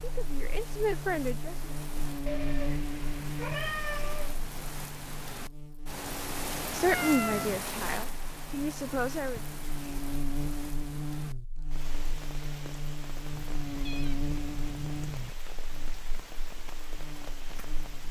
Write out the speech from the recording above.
Think of your intimate friend addressing. Certainly, my dear child. Do you suppose I would...